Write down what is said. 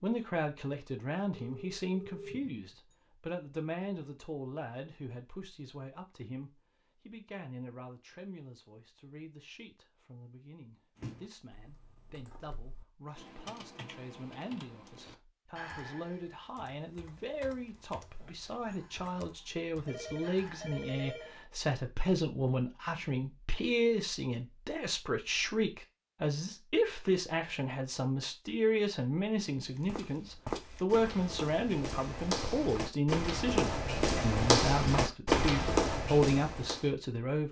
When the crowd collected round him, he seemed confused, but at the demand of the tall lad who had pushed his way up to him, he began in a rather tremulous voice to read the sheet from the beginning. This man, bent double, rushed past the tradesman and the officer. The cart was loaded high, and at the very top, beside a child's chair with its legs in the air, sat a peasant woman uttering piercing and desperate shriek. As if this action had some mysterious and menacing significance, the workmen surrounding the publican paused in indecision, without muskets feet, holding up the skirts of their